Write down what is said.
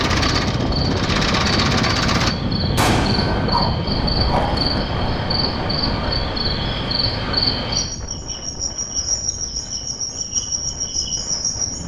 (no speech)